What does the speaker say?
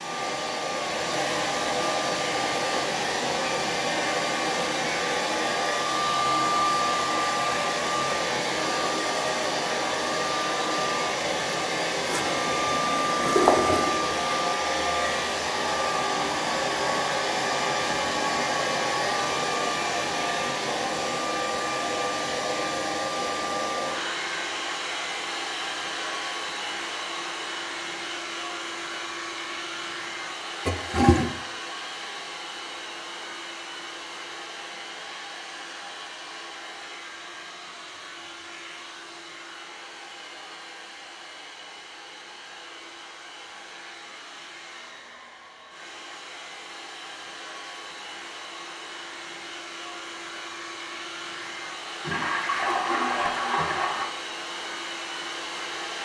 (no speech)